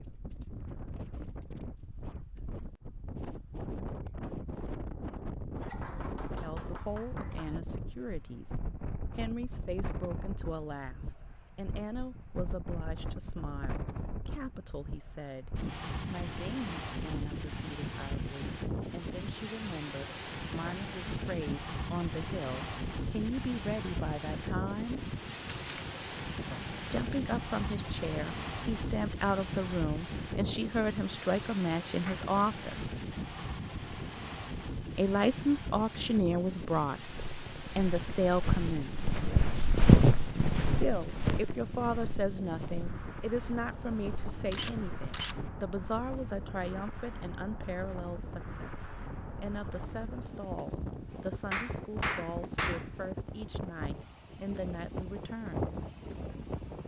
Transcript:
held the pole of Anna's securities. Henry's face broke into a laugh, and Anna was obliged to smile. "Capital," he said. "My gains," Anna repeated hurriedly, and then she remembered Monica's phrase on the hill, "Can you be ready by that time?" Jumping up from his chair, he stamped out of the room, and she heard him strike a match in his office. A licensed auctioneer was brought, and the sale commenced. "Still, if your father says nothing, it is not for me to say anything." The bazaar was a triumphant and unparalleled success, and of the 7 stalls, the Sunday school stall stood first each night in the nightly returns.